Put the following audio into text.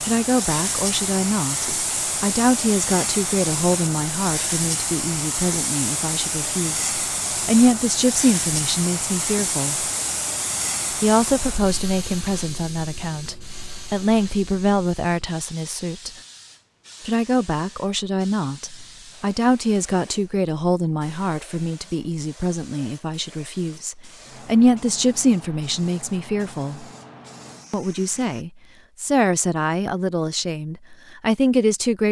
Should I go back, or should I not? I doubt he has got too great a hold on my heart for me to be easy presently if I should refuse, and yet this gypsy information makes me fearful. He also proposed to make him presents on that account. At length he prevailed with Aretas in his suit. Should I go back, or should I not? I doubt he has got too great a hold on my heart for me to be easy presently if I should refuse, and yet this gypsy information makes me fearful. What would you say? Sir, said I, a little ashamed, I think it is too great